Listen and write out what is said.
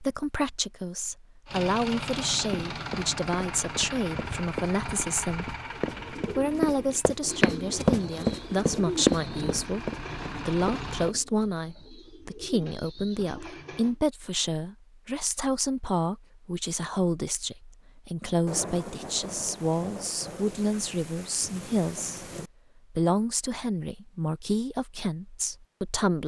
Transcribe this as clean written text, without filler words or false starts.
The Comprachicos, allowing for the shade which divides a trade from a fanaticism, were analogous to the strangers of India. Thus much might be useful. The lark closed one eye, the king opened the other. In Bedfordshire, Resthausen Park, which is a whole district, enclosed by ditches, walls, woodlands, rivers and hills, belongs to Henry, Marquis of Kent, who tumbled